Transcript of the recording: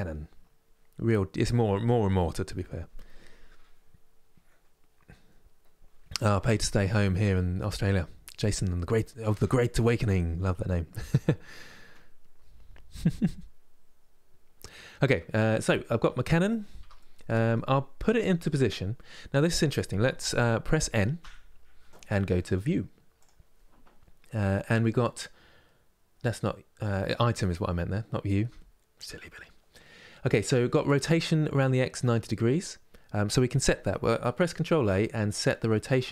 canon. It's more Immorta, to be fair. Paid to stay home here in Australia. Jason and the Great Awakening. Love that name. Okay, so I've got my cannon. I'll put it into position. Now this is interesting. Let's press N and go to view. And we got, that's not, item is what I meant there, not view. Silly Billy. Okay, so we've got rotation around the X 90 degrees. So we can set that. Well, I'll press Control A and set the rotation